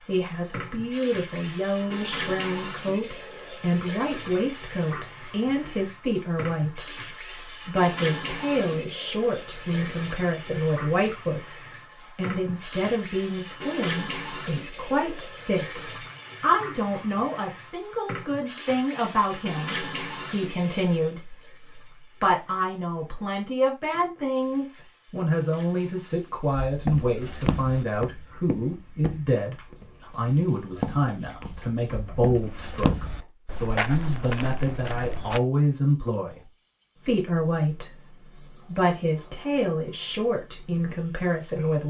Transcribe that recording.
He has a beautiful yellowish-brown coat and white waistcoat, and his feet are white. But his tail is short in comparison with Whitefoot's, and instead of being slim, is quite thick. "I don't know a single good thing about him," he continued, "but I know plenty of bad things." One has only to sit quiet and wait to find out who is dead. I knew it was time now to make a bold stroke, so I used the method that I always employ. Feet are white, but his tail is short in comparison with